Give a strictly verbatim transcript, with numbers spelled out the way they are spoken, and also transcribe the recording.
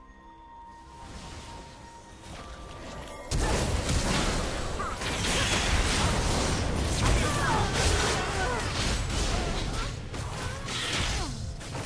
(no speech)